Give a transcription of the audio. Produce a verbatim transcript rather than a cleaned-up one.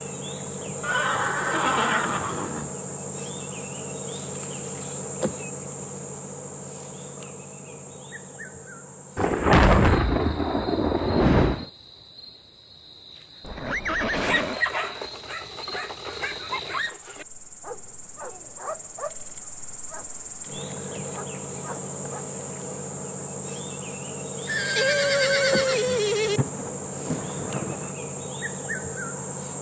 (no speech)